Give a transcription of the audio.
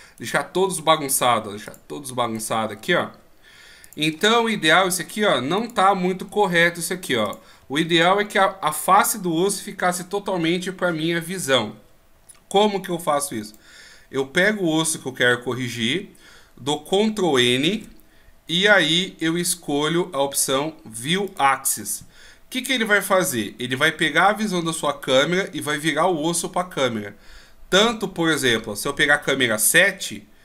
Deixar todos bagunçados, aqui, ó. Então, o ideal, isso aqui, ó, não tá muito correto isso aqui, ó. O ideal é que a face do osso ficasse totalmente para minha visão. Como que eu faço isso? Eu pego o osso que eu quero corrigir, dou Ctrl N e aí eu escolho a opção View Axis. O que ele vai fazer? Ele vai pegar a visão da sua câmera e vai virar o osso para a câmera. Tanto, por exemplo, se eu pegar a câmera 7,